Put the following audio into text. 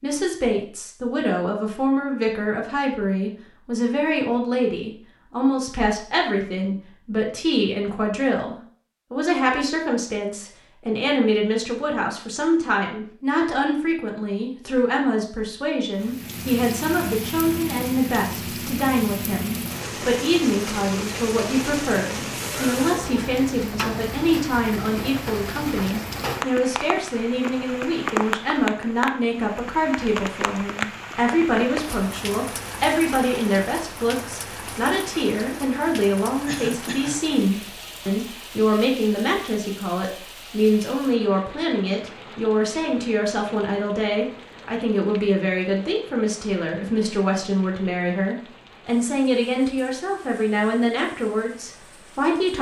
Mrs. Bates, the widow of a former vicar of Highbury, was a very old lady, almost past everything but tea and quadrille. It was a happy circumstance, and animated Mr. Woodhouse for some time. Not unfrequently, through Emma's persuasion, he had some of the children and the best to dine with him, but evening parties were what he preferred, and unless he fancied himself at any time unequally company, there was scarcely an evening in the week in which Emma could not make up a card table for him. Everybody was punctual, everybody in their best looks, not a tear, and hardly a long face to be seen. You're making the match, as you call it, means only you're planning it. You're saying to yourself one idle day, I think it would be a very good thing for Miss Taylor if Mr. Weston were to marry her, and saying it again to yourself every now and then afterwards. Why do you talk